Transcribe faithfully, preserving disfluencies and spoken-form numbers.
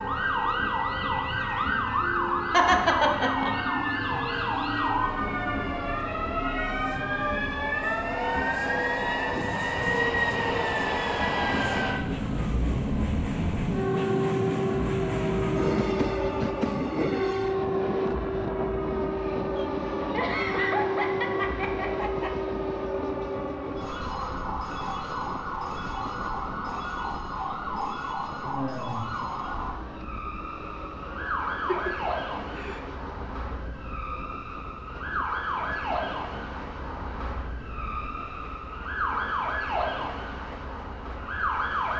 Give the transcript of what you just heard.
(no speech)